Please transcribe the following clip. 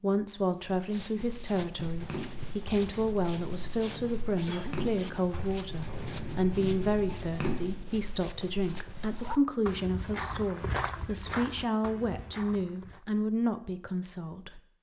Once, while travelling through his territories, he came to a well that was filled to the brim with clear cold water, and being very thirsty, he stopped to drink. At the conclusion of her story, the screech owl wept anew and would not be consoled.